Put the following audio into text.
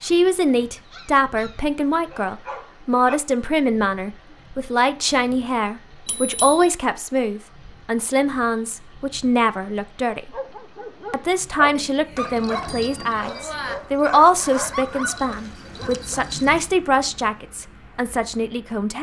She was a neat, dapper, pink and white girl, modest and prim in manner, with light shiny hair, which always kept smooth, and slim hands, which never looked dirty. At this time she looked at them with pleased eyes. They were all so spick and span, with such nicely brushed jackets, and such neatly combed hair.